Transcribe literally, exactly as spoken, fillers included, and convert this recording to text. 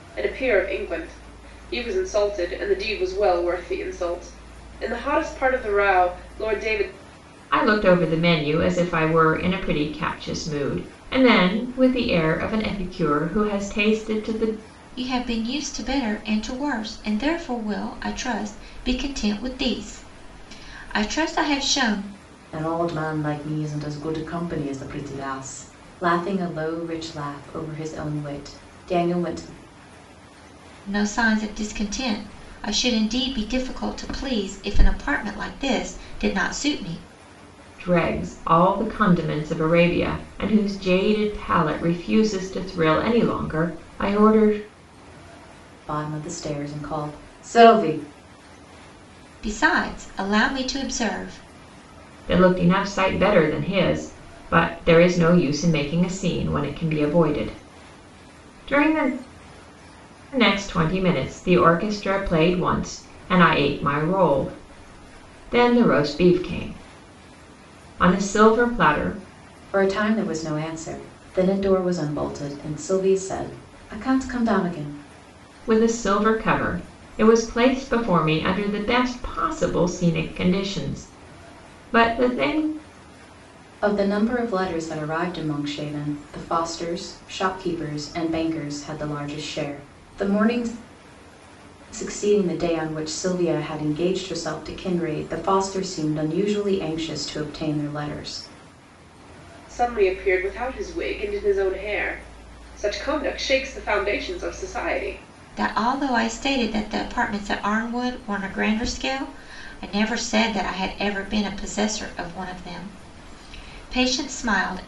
and a peer of England. He was insulted, and the deed was well worth the insult. In the hottest part of the row, Lord David... I looked over the menu as if I were in a pretty captious mood, and then, with the air of an epicure who has tasted to the... You have been used to better and to worse, and therefore will, I trust, be content with these. I trust I have shown... An old man like me isn't as good a company as the pretty lass. Laughing a low, rich laugh over his own wit, Daniel went to the... No signs of discontent. I should indeed be difficult to please if an apartment like this did not suit me. Dregs all the condiments of Arabia, and whose jaded palate refuses to thrill any longer, I ordered... Bottom of the stairs and called, Sylvie! Besides, allow me to observe... They looked enough sight better than his, but there is no use in making a scene when it can be avoided. During the next twenty minutes the orchestra played once, and I ate my roll. Then the roast beef came. On a silver platter. For a time there was no answer. Then a door was unbolted, and Sylvie said, I can't come down again. With a silver cover, it was placed before me under the best possible scenic conditions. But the thing... Of the number of letters that arrived in Monkshaven, the Fosters, shopkeepers, and bankers had the largest share. The morning succeeding the day on which Sylvia had engaged herself to Kinraid, the Fosters seemed unusually anxious to obtain their letters. Suddenly appeared without his wig and in his own hair. Such conduct shakes the foundations of society. That although I stated that the apartments at Arnwood were on a grander scale, I never said that I had ever been a possessor of one of them. Patience smiled.